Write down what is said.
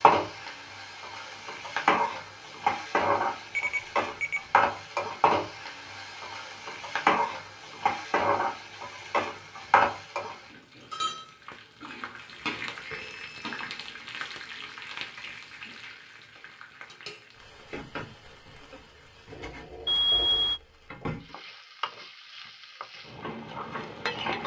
(no speech)